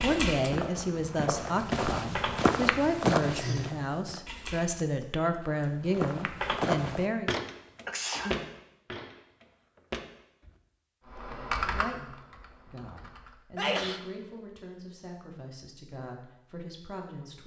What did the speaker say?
One day, as he was thus occupied, his wife emerged from the house, dressed in a dark brown gingham, and bearing God, and they made grateful returns of sacrifices to God for his providence